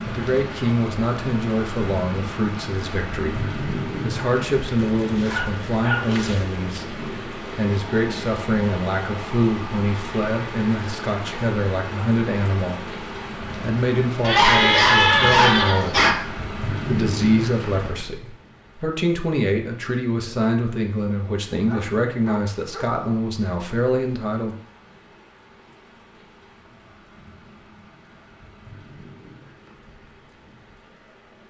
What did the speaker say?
The great king was not to enjoy for long the fruits of his victory. His hardships in the wilderness when flying from his enemies, and his great suffering and lack of food when he fled in the Scotch heather like a hunted animal, had made him fall prey to a terrible malady, the disease of leprosy. In 1328 a treaty was signed with England in which the English recognized that Scotland was now fairly entitled